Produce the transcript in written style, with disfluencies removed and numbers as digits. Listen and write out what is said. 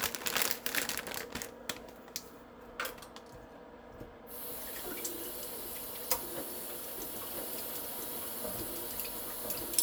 (no speech)